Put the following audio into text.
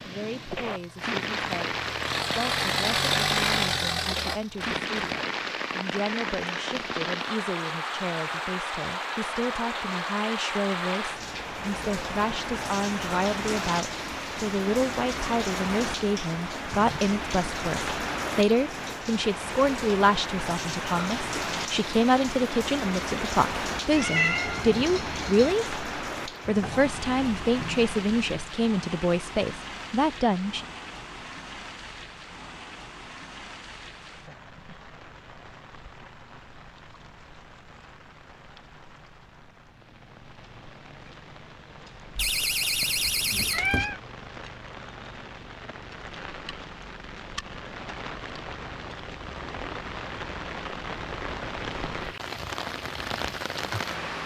very poised as Susan's head felt aggressive examination as she entered the studio, and Daniel Burton shifted uneasily in his chair as he faced her. He still talked in a high, shrill voice, and still thrashed his arms wildly about, till the little white title the nurse gave him got in its breastwork. Later, when she had scornfully lashed herself into calmness, she came out into the kitchen and looked at the clock. "Susan, did you? Really?" For the first time, a faint trace of interest came into the boy's face. That done,